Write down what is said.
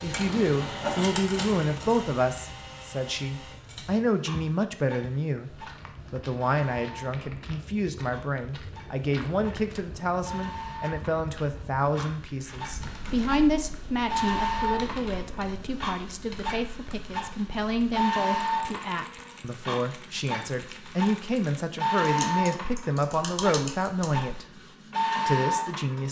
"If you do, it will be the ruin of both of us," said she. "I know Genie much better than you." But the wine I had drunk had confused my brain. I gave one kick to the talisman, and it fell into 1,000 pieces. Behind this matching of political wits by the two parties stood the faithful pickets, compelling them both to act. "The 4," she answered, "and you came in such a hurry that you may have picked them up on the road without knowing it." To this the genius